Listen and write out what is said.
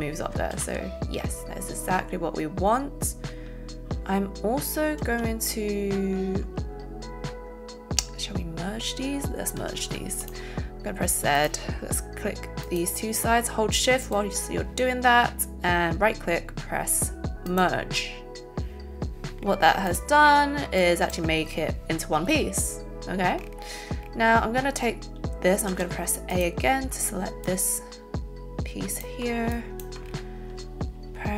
moves up there. So yes, that is exactly what we want. I'm also going to, shall we merge these? Let's merge these. I'm gonna press Z. Let's click these two sides, hold shift while you're doing that, and right click, press merge. What that has done is actually make it into one piece. Okay, now I'm gonna take this, I'm gonna press A again to select this piece here.